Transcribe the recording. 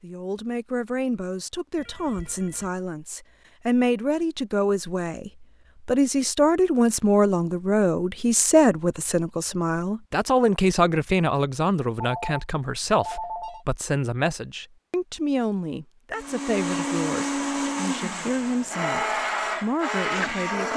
The old maker of rainbows took their taunts in silence and made ready to go his way. But as he started once more along the road, he said with a cynical smile, "That's all in case Agrafena Alexandrovna can't come herself, but sends a message." "Drink to me only. That's a favorite of yours. You should hear him sing it. Margaret will play the